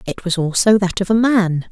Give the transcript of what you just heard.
It was also that of a man.